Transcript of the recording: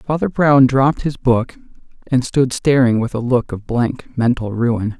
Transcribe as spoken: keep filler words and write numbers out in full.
Father Brown dropped his book and stood staring with a look of blank mental ruin.